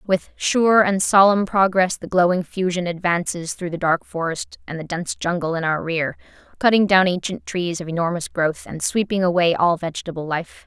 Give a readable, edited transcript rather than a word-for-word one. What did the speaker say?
With sure and solemn progress, the glowing fusion advances through the dark forest and the dense jungle in our rear, cutting down ancient trees of enormous growth and sweeping away all vegetable life.